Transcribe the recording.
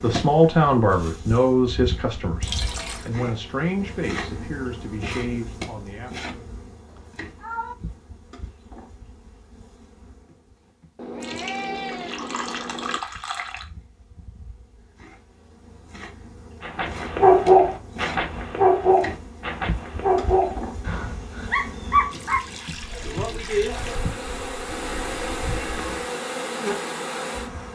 The small-town barber knows his customers, and when a strange face appears to be shaved on the afternoon. What we do